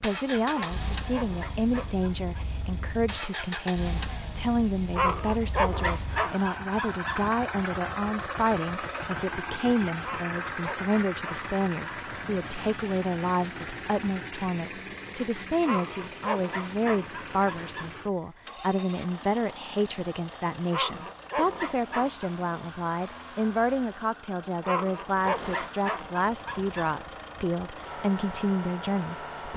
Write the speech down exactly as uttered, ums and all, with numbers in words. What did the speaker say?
Brasiliano, perceiving their imminent danger, encouraged his companions, telling them they were better soldiers and ought rather to die under their arms fighting, as it became men of courage, than surrender to the Spaniards, who would take away their lives with utmost torments. To the Spaniards he was always very barbarous and cruel, out of an inveterate hatred against that nation. "That's a fair question," Blount replied, inverting a cocktail jug over his glass to extract the last few drops, peeled, and continued their journey.